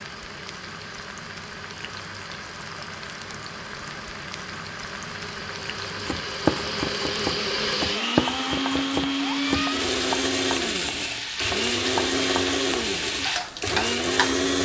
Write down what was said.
(no speech)